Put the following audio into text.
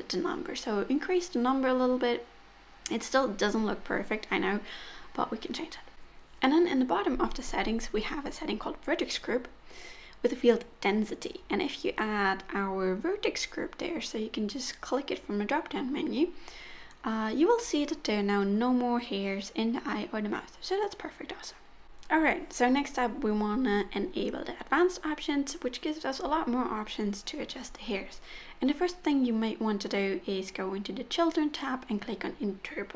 the number. So increase the number a little bit. It still doesn't look perfect, I know, but we can change that. And then in the bottom of the settings, we have a setting called vertex group with the field density. And if you add our vertex group there, so you can just click it from the drop down menu, you will see that there are now no more hairs in the eye or the mouth. So that's perfect also. Alright, so next up we want to enable the advanced options, which gives us a lot more options to adjust the hairs. And the first thing you might want to do is go into the children tab and click on interpolate.